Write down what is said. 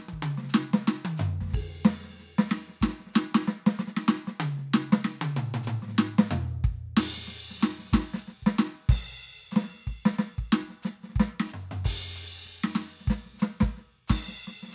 (no speech)